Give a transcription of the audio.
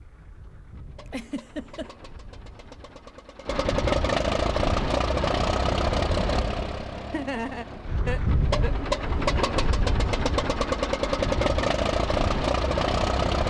(no speech)